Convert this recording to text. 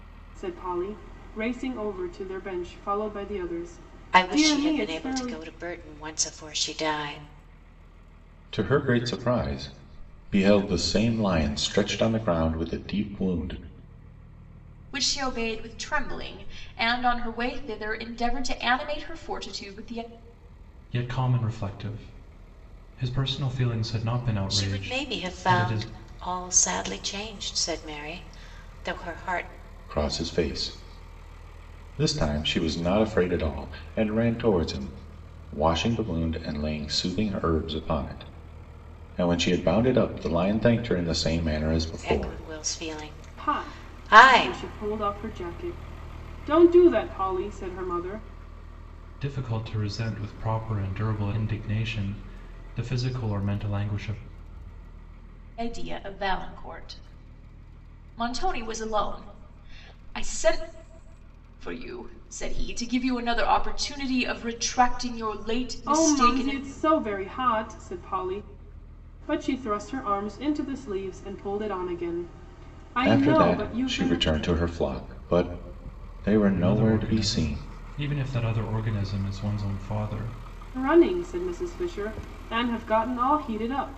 said Polly, racing over to their bench, followed by the others. I wish she had been able to go to Burton once before she died. To her great surprise, beheld the same lion stretched on the ground with a deep wound, which she obeyed with trembling, and on her way thither endeavored to animate her fortitude with the yet calm and reflective. His personal feelings had not been outraged. She would maybe have found all sadly changed, said Mary, though her heart crossed his face. This time she was not afraid at all, and ran towards him, washing the wound and laying soothing herbs upon it. And when she had bound it up, the lion thanked her in the same manner as before. Echoed Will's feeling. Hi. Hi. She pulled off her jacket. Don't do that, Polly, said her mother. Difficult to resent with proper and durable indignation the physical or mental anguish of idea of Valancourt. Montoni was alone. I sent for you, said he, to give you another opportunity of retracting your late mistaken... Oh, Mumsy, it's so very hot, said Polly. But she thrust her arms into the sleeves and pulled it on again. After that, she returned to her flock, but they were nowhere to be seen. Even if that other organism is one's own father. Running, said Mrs. Fisher, and have gotten all heated up.